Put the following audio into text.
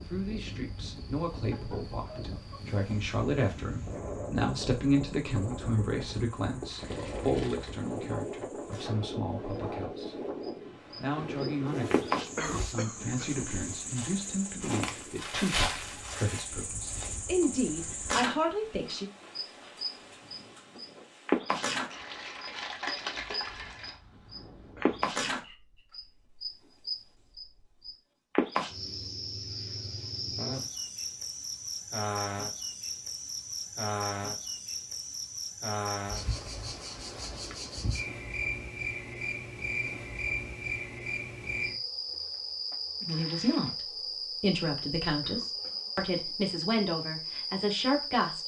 Through these streets, Noah Claypole walked, dragging Charlotte after him, now stepping into the kennel to embrace at a glance the whole external character of some small public house. Now jogging on again, some fancied appearance induced him to believe it too hot for his purpose. Indeed, I hardly think she... No, it was not, interrupted the Countess. Started Mrs. Wendover as a sharp gust